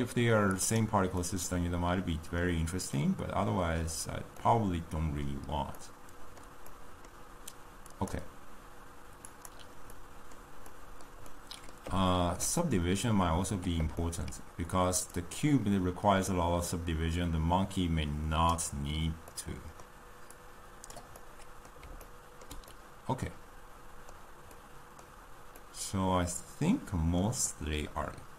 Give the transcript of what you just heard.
If they are the same particle system, it might be very interesting, but otherwise I probably don't really want. Okay. Subdivision might also be important because the cube requires a lot of subdivision. The monkey may not need to. Okay. So I think mostly are